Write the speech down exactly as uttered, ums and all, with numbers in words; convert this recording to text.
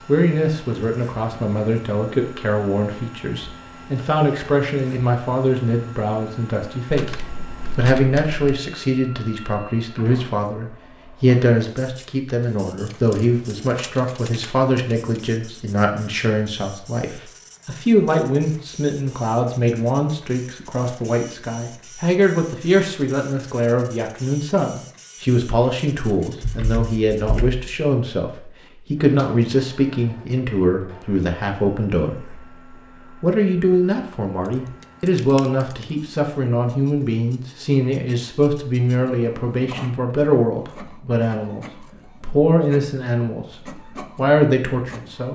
Weariness was written across my mother's delicate, careworn features, and found expression in my father's knit brows and dusty face. But having naturally succeeded to these properties through his father, he had done his best to keep them in order, though he was much struck with his father's negligence in not ensuring soft life. A few light wind-smitten clouds made wan streaks across the white sky, haggard with the fierce, relentless glare of the afternoon sun. She was polishing tools, and though he had not wished to show himself, he could not resist speaking into her through the half-open door. "What are you doing that for, Marty? It is well enough to heap suffering on human beings, seeing it is supposed to be merely a probation for a better world. But animals, poor innocent animals, why are they tortured so?"